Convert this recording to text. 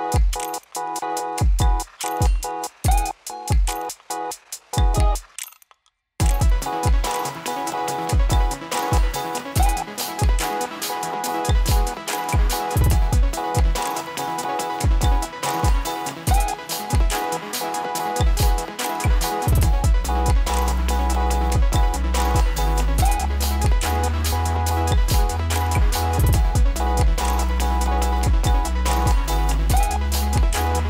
(no speech)